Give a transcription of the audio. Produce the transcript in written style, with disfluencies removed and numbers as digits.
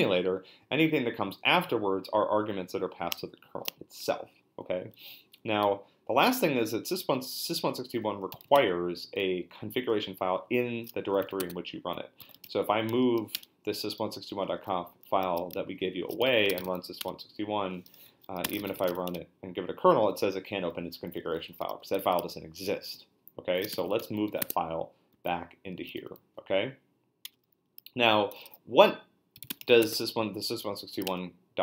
accumulator. Anything that comes afterwards are arguments that are passed to the kernel itself. Okay. Now, the last thing is that sys161 requires a configuration file in the directory in which you run it. So if I move this sys161.conf file that we gave you away and run sys161, even if I run it and give it a kernel, it says it can't open its configuration file because that file doesn't exist. Okay, so let's move that file back into here. Okay. Now, what does the sys161